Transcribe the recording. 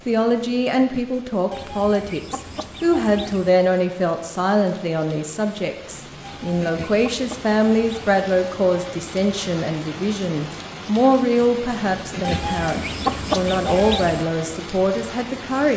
theology, and people talked politics, who had till then only felt silently on these subjects. In loquacious families, Bradlaugh caused dissension and division, more real perhaps than apparent, for not all Bradlaugh's supporters had the courage